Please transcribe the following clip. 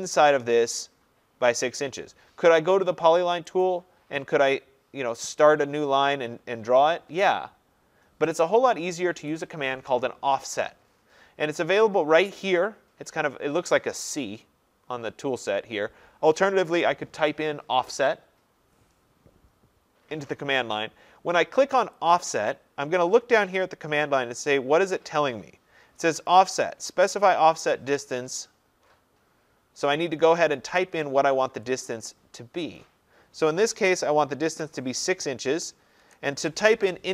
inside of this by 6 inches. Could I go to the polyline tool and could I, start a new line and draw it? Yeah. But it's a whole lot easier to use a command called an offset. And it's available right here. It looks like a C on the tool set here. Alternatively, I could type in offset into the command line. When I click on offset, I'm going to look down here at the command line and say, what is it telling me? It says offset, specify offset distance. So I need to go ahead and type in what I want the distance to be. So in this case, I want the distance to be 6 inches. And to type in